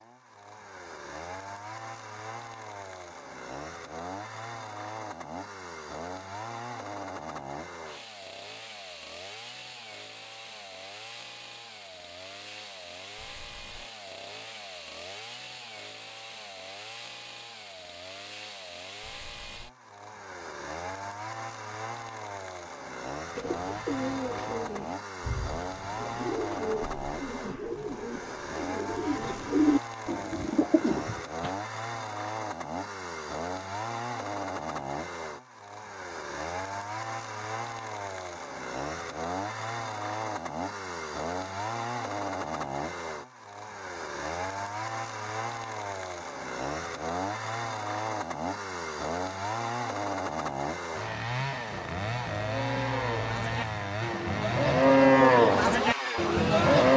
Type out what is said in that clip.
(no speech)